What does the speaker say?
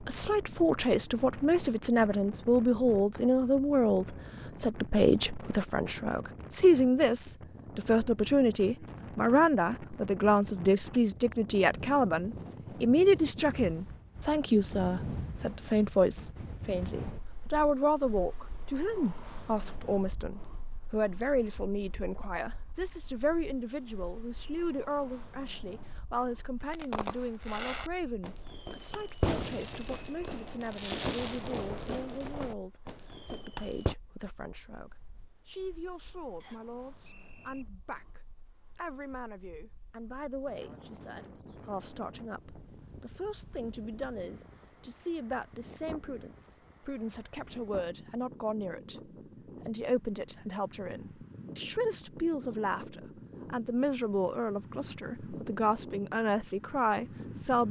"A slight foretaste of what most of its inhabitants will behold in another world," said the page, with a French shrug. Seizing this, the first opportunity, Miranda, with a glance of displeased dignity at Caliban, immediately struck in. "Thank you, sir," said the faint voice, faintly, "but I would rather walk." "To whom?" asked Ormiston, who had very little need to inquire. "This is the very individual who slew the Earl of Ashley while his companion was doing for my Lord Craven." "A slight foretaste of what most of its inhabitants will behold in another world," said the page, with a French shrug. "Sheathe your swords, my lords, and back, every man of you. And by the way," she said, half starting up, "the first thing to be done is, to see about this same Prudence." Prudence had kept her word and not gone near it, and he opened it and helped her in. The shrillest peals of laughter, and the miserable Earl of Gloucester, with a gasping, unearthly cry, fell